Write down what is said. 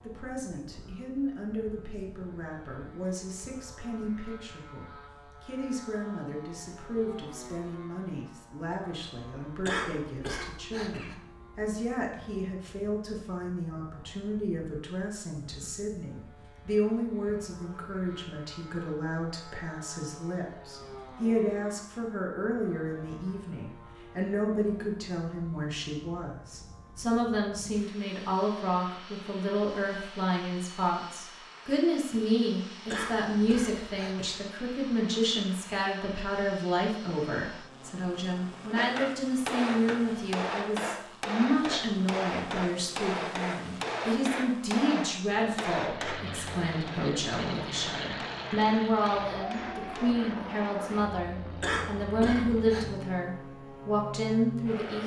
The present, hidden under the paper wrapper, was a 6-penny picture book. Kitty's grandmother disapproved of spending money lavishly on birthday gifts to children. As yet, he had failed to find the opportunity of addressing to Sydney the only words of encouragement he could allow to pass his lips. He had asked for her earlier in the evening, and nobody could tell him where she was. Some of them seemed made olive rock with the little earth lying in spots. Goodness me, it's that music thing which the crooked magician scattered the powder of life over, said Ojim. When I lived in the same room with you, I was much annoyed by your streak of men. It is indeed dreadful, exclaimed Ojo with a shudder. Men were all in. The Queen, Harold's mother, and the women who lived with her, walked in through the east